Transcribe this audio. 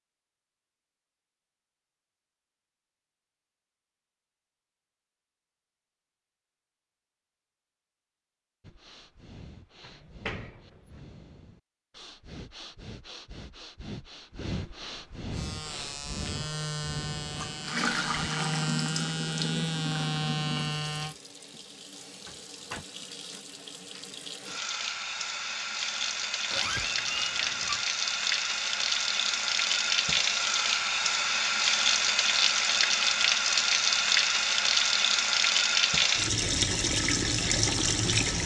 (no speech)